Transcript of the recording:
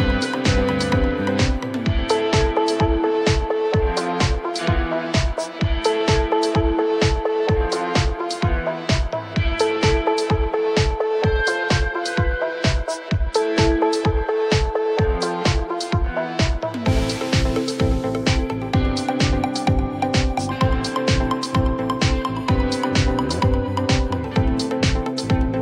(no speech)